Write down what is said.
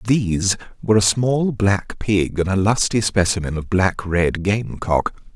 These were a small black pig and a lusty specimen of black-red gamecock.